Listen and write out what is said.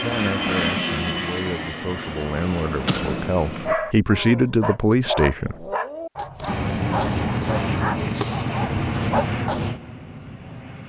Then, after asking his way of the sociable landlord of the hotel, he proceeded to the police station.